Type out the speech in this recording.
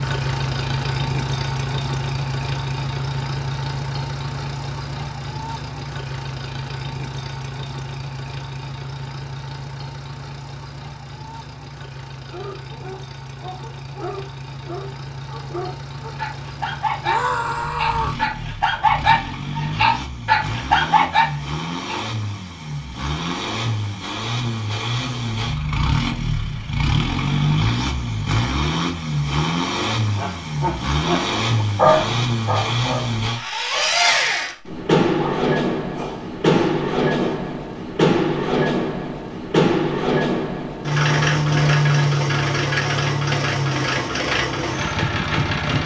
(no speech)